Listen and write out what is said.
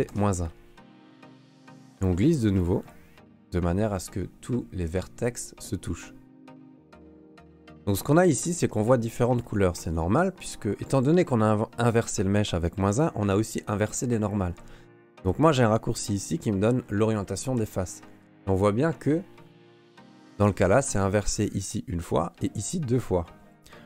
-1. Et on glisse de nouveau, de manière à ce que tous les vertex se touchent. Donc ce qu'on a ici, c'est qu'on voit différentes couleurs. C'est normal, puisque étant donné qu'on a inversé le mesh avec -1, on a aussi inversé les normales. Donc moi j'ai un raccourci ici qui me donne l'orientation des faces. On voit bien que dans le cas là, c'est inversé ici une fois et ici 2 fois.